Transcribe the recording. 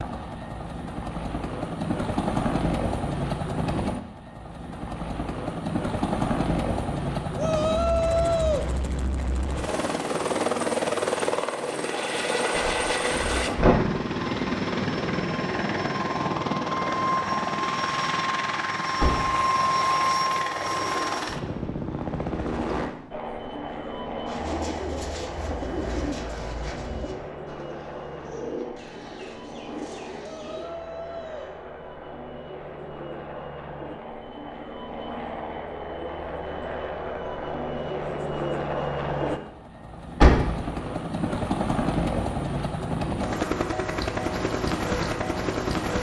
(no speech)